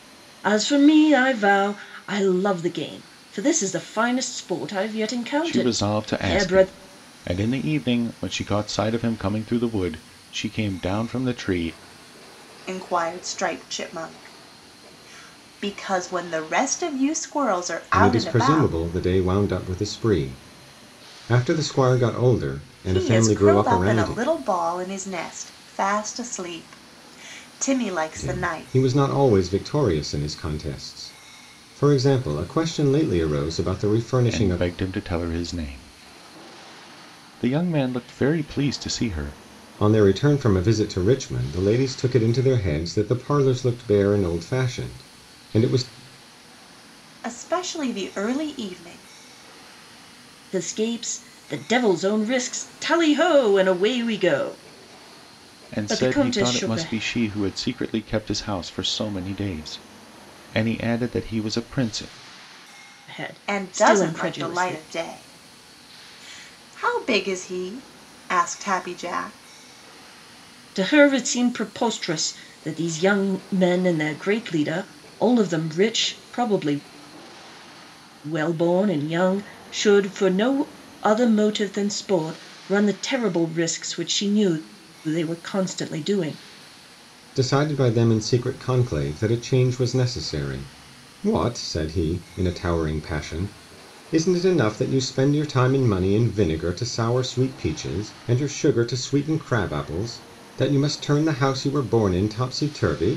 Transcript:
As for me, I vow I love the game, for this is the finest sport I have yet encountered. She resolved to ask him, and in the evening, when she caught sight of him coming through the wood, she came down from the tree. Inquired Striped Chipmunk. Because when the rest of you squirrels are out and about... And it is presumable the day wound up with a spree. After the squire got older, and a family grew up around him... He is curled up in a little ball in his nest, fast asleep. Timmy likes the night. He was not always victorious in his contests. For example, a question lately arose about the refurnishing and begged him to tell her his name. The young man looked very pleased to see her. On their return from a visit to Richmond, the ladies took it into their heads that the parlors looked bare and old-fashioned, and it was... Especially the early evening. The escapes, the devil's own risks, tally-ho, and away we go. And but said he thought it must be she who had secretly kept his house for so many days. And he added that he was a prince. And doesn't like the light of day. How big is he? Asked Happy Jack. To her it seemed preposterous that these young men and their great leader, all of them rich, probably well-born and young, should, for no other motive than sport, run the terrible risks which she knew they were constantly doing. Decided by them in secret conclave that a change was necessary. What, said he, in a towering passion, isn't it enough that you spend your time and money in vinegar to sour sweet peaches, and your sugar to sweeten crab apples, that you must turn the house you were born in topsy-turvy?